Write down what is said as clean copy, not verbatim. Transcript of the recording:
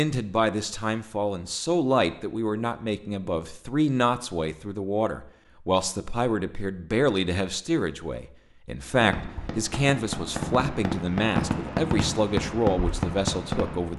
The wind had by this time fallen so light that we were not making above 3 knots way through the water, whilst the pirate appeared barely to have steerage way. In fact, his canvas was flapping to the mast with every sluggish roll which the vessel took over